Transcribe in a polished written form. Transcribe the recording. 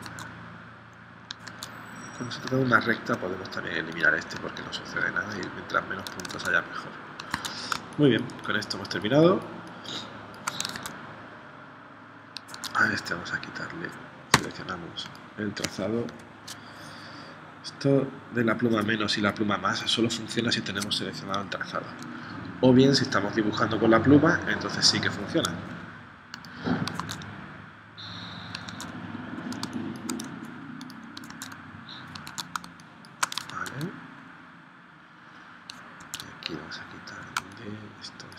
Con nosotros una recta podemos también eliminar este porque no sucede nada y mientras menos puntos haya mejor. Muy bien, con esto hemos terminado. A este vamos a quitarle, seleccionamos el trazado. Esto de la pluma menos y la pluma más solo funciona si tenemos seleccionado el trazado. O bien si estamos dibujando con la pluma, entonces sí que funciona. Vale. Aquí vamos a quitar de esto,